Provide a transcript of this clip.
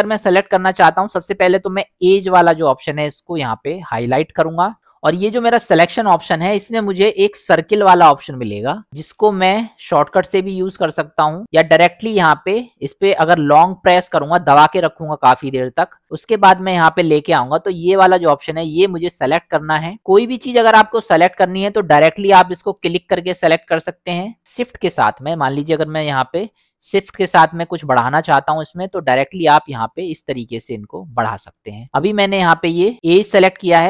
मैं सेलेक्ट करना चाहता हूं, सबसे पहले तो मैं एज वाला जो ऑप्शन है इसको यहाँ पे हाईलाइट करूंगा और ये जो मेरा सिलेक्शन ऑप्शन है इसमें मुझे एक सर्किल वाला ऑप्शन मिलेगा जिसको मैं शॉर्टकट से भी यूज कर सकता हूं या डायरेक्टली यहाँ पे इस पे अगर लॉन्ग प्रेस करूंगा, दबा के रखूंगा काफी देर तक, उसके बाद मैं यहाँ पे लेके आऊंगा तो ये वाला जो ऑप्शन है ये मुझे सेलेक्ट करना है। कोई भी चीज अगर आपको सेलेक्ट करनी है तो डायरेक्टली आप इसको क्लिक करके सेलेक्ट कर सकते हैं शिफ्ट के साथ में। मान लीजिए अगर मैं यहाँ पे शिफ्ट के साथ में कुछ बढ़ाना चाहता हूं इसमें तो डायरेक्टली आप यहाँ पे इस तरीके से इनको बढ़ा सकते हैं। अभी मैंने यहाँ पे ये एज सेलेक्ट किया है